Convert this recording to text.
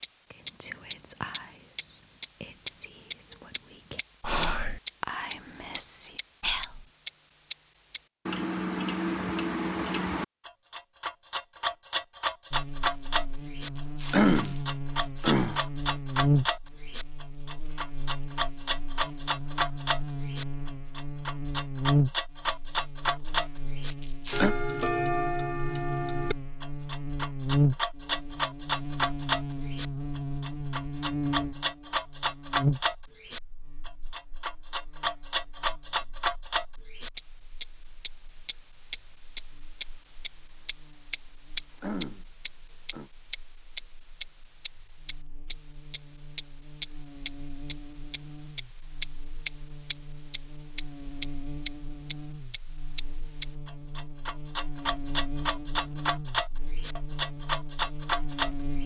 Into its eyes, it sees what we can. I miss you.